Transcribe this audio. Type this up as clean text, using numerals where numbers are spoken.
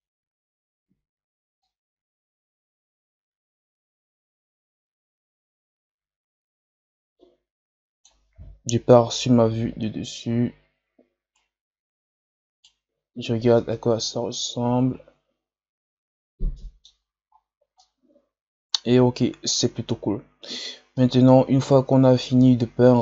Je pars sur ma vue de dessus. Je regarde à quoi ça ressemble. Et ok, c'est plutôt cool. Maintenant, une fois qu'on a fini de peindre